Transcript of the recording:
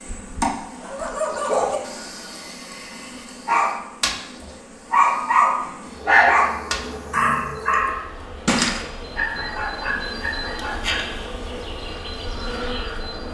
(no speech)